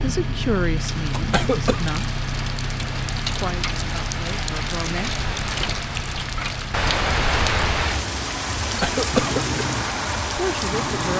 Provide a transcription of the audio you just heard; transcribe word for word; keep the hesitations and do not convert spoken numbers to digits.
It's a curious meeting, is it not? Quite uh, right, or romantic. Portia looked at her